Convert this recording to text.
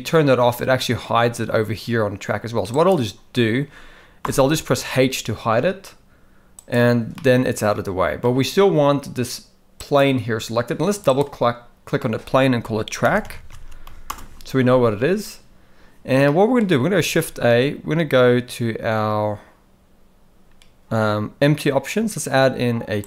turn that off, it actually hides it over here on the track as well. So what I'll just do is I'll just press H to hide it, and then it's out of the way. But we still want this plane here selected. And let's double click on the plane and call it track, so we know what it is. And what we're going to do, we're going to go Shift A, we're going to go to our empty options. Let's add in a